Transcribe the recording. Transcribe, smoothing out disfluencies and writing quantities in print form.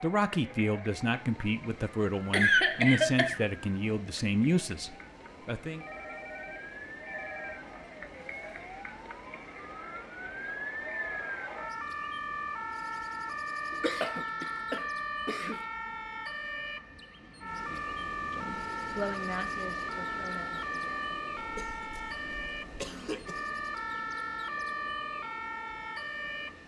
The rocky field does not compete with the fertile one in the sense that it can yield the same uses. Flowing masses were thrown at